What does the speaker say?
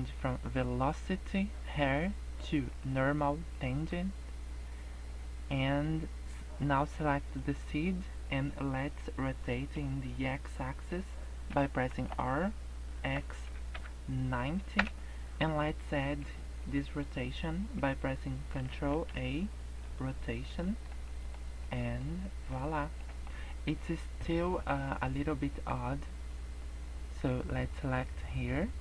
from velocity here to normal tangent, and now select the seed and let's rotate in the x-axis by pressing R, X 90, and let's add this rotation by pressing Ctrl A, rotation, and voila. It is still a little bit odd, so let's select here